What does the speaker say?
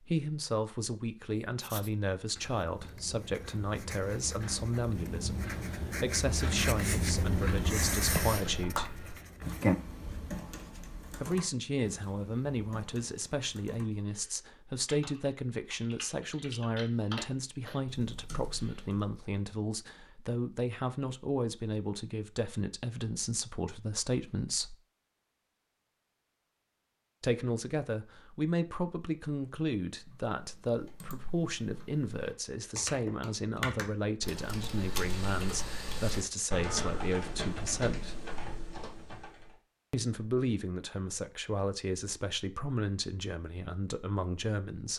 He himself was a weakly and highly nervous child, subject to night terrors and somnambulism, excessive shyness and religious disquietude. Of recent years, however, many writers, especially alienists, have stated their conviction that sexual desire in men tends to be heightened at approximately monthly intervals, though they have not always been able to give definite evidence in support of their statements. Taken altogether, we may probably conclude that the proportion of inverts is the same as in other related and neighbouring lands, that is to say, slightly over 2%. Reason for believing that homosexuality is especially prominent in Germany and among Germans